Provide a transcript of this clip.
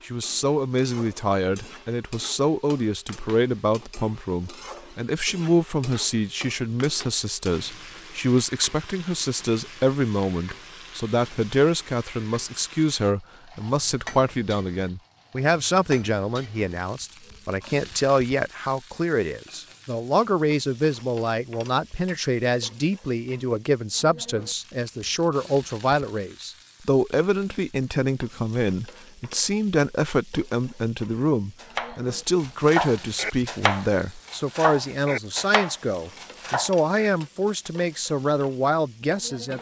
She was so amazingly tired, and it was so odious to parade about the pump room. And if she moved from her seat, she should miss her sisters. She was expecting her sisters every moment, so that her dearest Catherine must excuse her, and must sit quietly down again. "We have something, gentlemen," he announced, "but I can't tell yet how clear it is. The longer rays of visible light will not penetrate as deeply into a given substance as the shorter ultraviolet rays." Though evidently intending to come in, it seemed an effort to enter the room, and a still greater to speak when there. "So far as the annals of science go, and so I am forced to make some rather wild guesses at